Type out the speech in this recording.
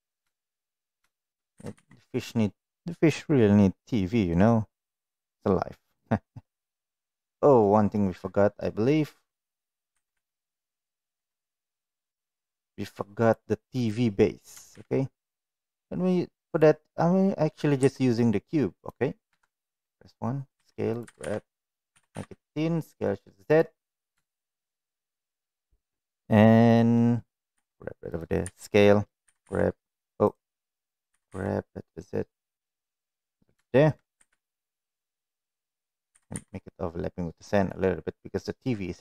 The fish really need TV, you know. It's alive. Oh, one thing we forgot, I believe. We forgot the TV base, okay? And for that, I'm actually just using the cube, okay? Press 1, scale, grab, make it thin, scale to Z. And grab right over there, scale, grab, grab that to Z. There. And make it overlapping with the sand a little bit because the TV is